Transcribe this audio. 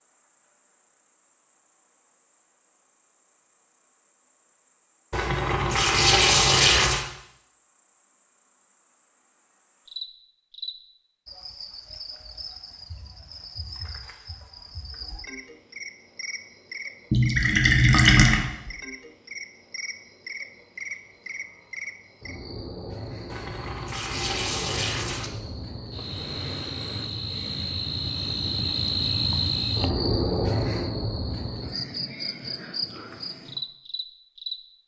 (no speech)